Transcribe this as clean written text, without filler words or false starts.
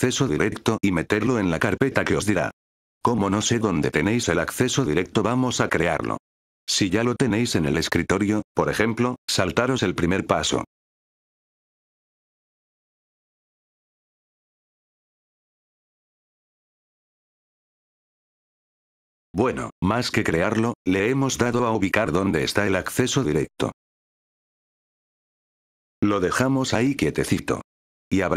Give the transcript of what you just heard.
acceso directo y meterlo en la carpeta que os dirá. Como no sé dónde tenéis el acceso directo, vamos a crearlo. Si ya lo tenéis en el escritorio, por ejemplo, saltaros el primer paso. Bueno, más que crearlo, le hemos dado a ubicar dónde está el acceso directo. Lo dejamos ahí quietecito. Y abrimos